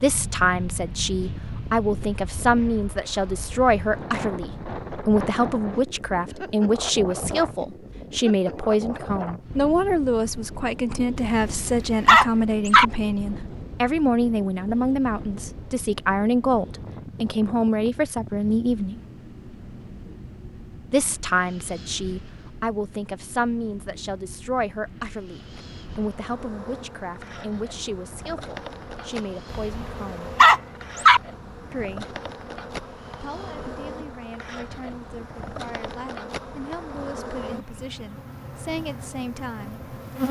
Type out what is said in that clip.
"This time," said she, "I will think of some means that shall destroy her utterly." And with the help of witchcraft, in which she was skillful, she made a poisoned comb. No wonder Lewis was quite content to have such an accommodating companion. Every morning they went out among the mountains to seek iron and gold, and came home ready for supper in the evening. "This time," said she, "I will think of some means that shall destroy her utterly." And with the help of witchcraft, in which she was skillful, she made a poisoned comb. 3. Paula immediately ran and returned with the required ladder, and helped Lewis put it in position, saying at the same time,